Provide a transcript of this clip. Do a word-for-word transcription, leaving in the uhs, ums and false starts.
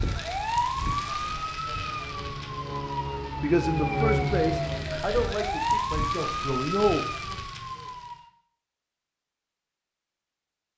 Because in the first place, I don't like to keep myself growing old.